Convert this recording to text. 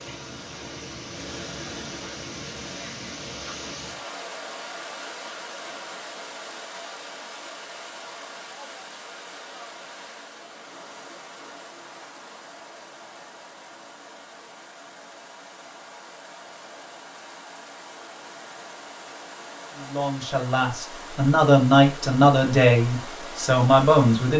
Long shall last another night, another day, so my bones within